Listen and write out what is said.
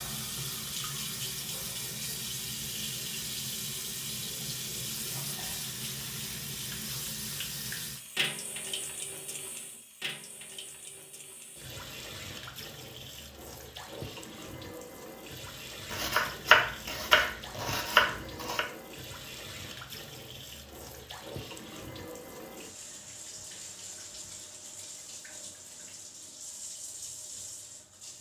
(no speech)